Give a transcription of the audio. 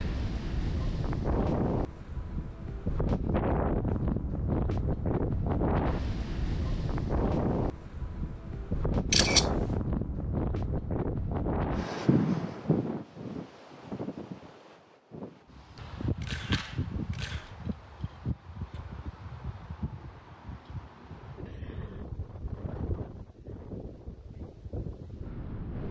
(no speech)